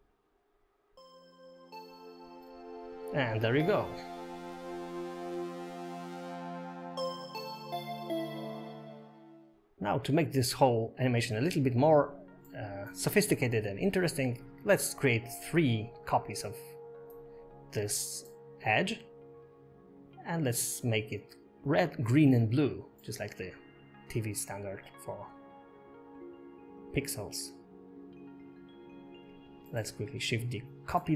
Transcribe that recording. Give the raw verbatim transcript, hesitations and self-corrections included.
And there you go. Now, to make this whole animation a little bit more uh, sophisticated and interesting, let's create three copies of this edge, and let's make it red, green and blue, just like the T V standard for pixels. Let's quickly shift the copy